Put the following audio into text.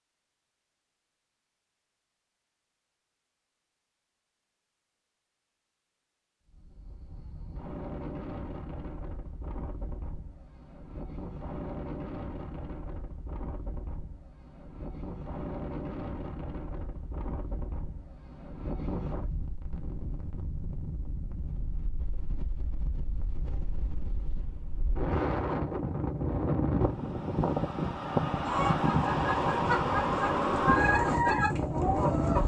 (no speech)